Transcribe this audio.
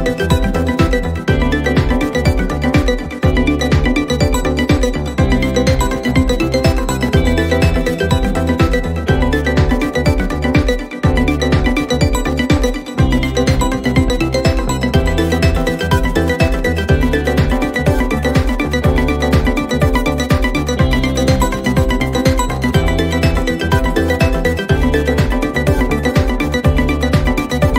(no speech)